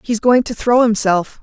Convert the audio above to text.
He's going to throw himself.